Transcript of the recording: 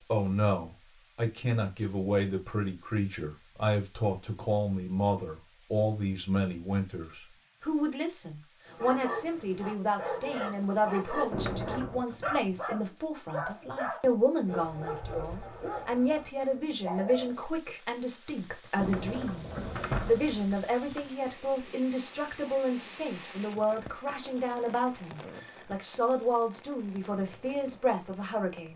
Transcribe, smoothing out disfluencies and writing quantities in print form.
Oh no, I cannot give away the pretty creature I have taught to call me mother all these many winters. Who would listen? One had simply to be without stain and without reproach to keep one's place in the forefront of life. A woman gone, after all. And yet he had a vision quick and distinct as a dream. The vision of everything he had thought indestructible and safe in the world crashing down about him, like solid walls do before the fierce breath of a hurricane.